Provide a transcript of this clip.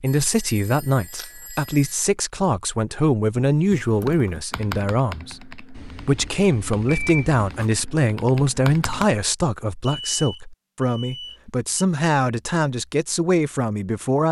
In the city that night, at least 6 clerks went home with an unusual weariness in their arms, which came from lifting down and displaying almost their entire stock of black silk from me. But somehow the time just gets away from me before